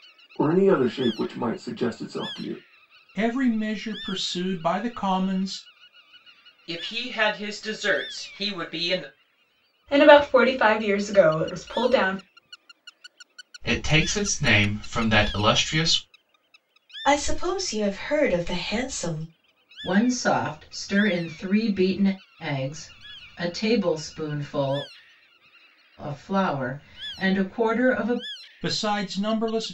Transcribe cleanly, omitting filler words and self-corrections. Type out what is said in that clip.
or any other shape which might suggest itself to you. Every measure pursued by the Commons. If he had his deserts, he would be in... And about 45 years ago, it was pulled down. It takes its name from that illustrious... I suppose you have heard of the handsome... 1 soft, stir in 3 beaten eggs, a tablespoonful of flour, and 1/4 of a... Besides numberless